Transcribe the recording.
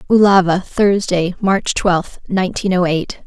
Ulava, Thursday, March 12, 1908.